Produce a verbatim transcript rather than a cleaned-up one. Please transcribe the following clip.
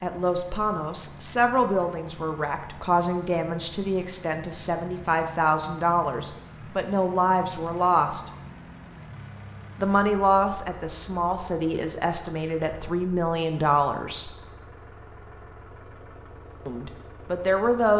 At Los Panos, several buildings were wrecked, causing damage to the extent of seventy-five thousand dollars, but no lives were lost. The money loss at this small city is estimated at three million dollars. But there were those